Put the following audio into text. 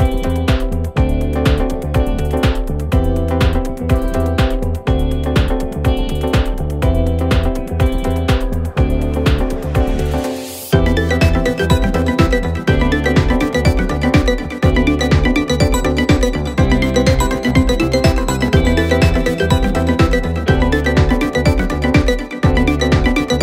(no speech)